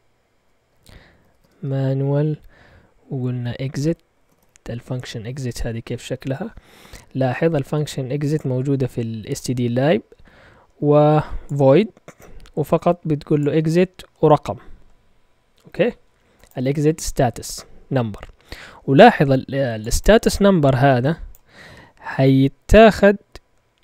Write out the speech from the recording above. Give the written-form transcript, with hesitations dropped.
مانوال وقلنا exit. الفانكشن exit هذه كيف شكلها؟ لاحظ الفانكشن exit موجودة في ال stdlib و void، وفقط بتقول له exit ورقم. اوكي، ال exit status number. ولاحظ ال status number هذا هيتاخد